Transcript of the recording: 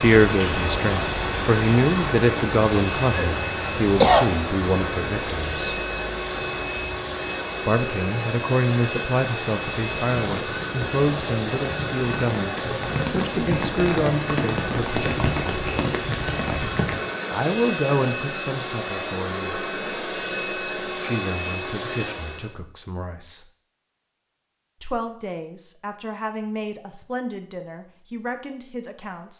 Fear gave him strength, for he knew that if the goblin caught him, he would soon be one of her victims. Barbicane had accordingly supplied himself with these ironworks, enclosed in little steel guns, which could be screwed onto the base of the boat. "I will go and cook some supper for you." She then went to the kitchen to cook some rice. 12 days after having made a splendid dinner, he reckoned his accounts